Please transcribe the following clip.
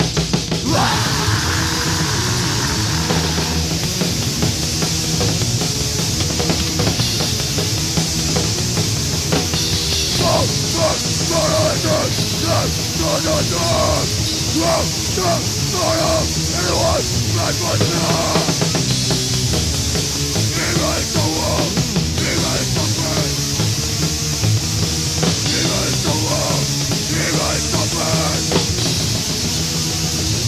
(no speech)